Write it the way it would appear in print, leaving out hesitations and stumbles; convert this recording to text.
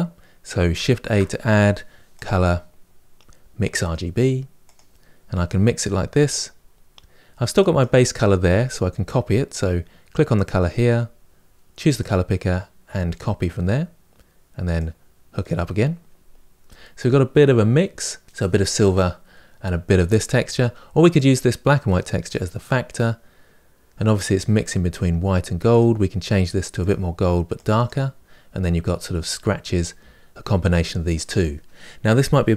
So Shift A to add, color, mix RGB, and I can mix it like this. I've still got my base color there, so I can copy it. So click on the color here, choose the color picker and copy from there, and then hook it up again. So we've got a bit of a mix, so a bit of silver and a bit of this texture, or we could use this black and white texture as the factor, and obviously it's mixing between white and gold. We can change this to a bit more gold but darker, and then you've got sort of scratches, a combination of these two. Now this might be